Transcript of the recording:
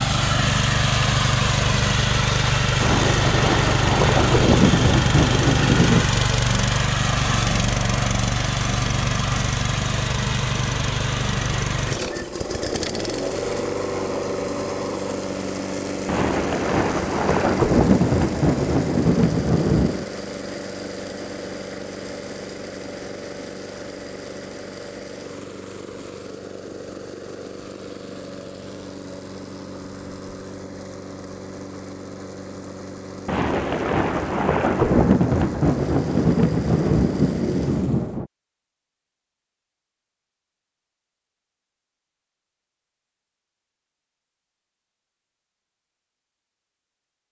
(no speech)